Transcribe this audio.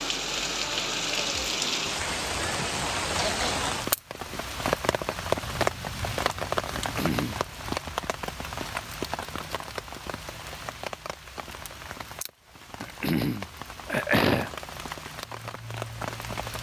(no speech)